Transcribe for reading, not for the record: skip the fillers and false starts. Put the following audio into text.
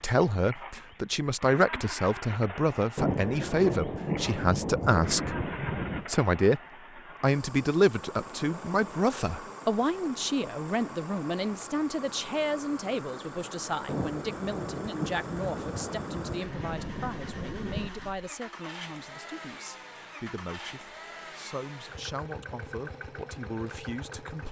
Tell her that she must direct herself to her brother for any favour she has to ask. So, my dear, I am to be delivered up to my brother." Owain and Shia rent the room, and instanter the chairs and tables were pushed aside when Dick Milton and Jack Norfolk stepped into the improvised prize ring made by the circling arms of the students. "Be the motive, Soames shall not offer what he will refuse to comply.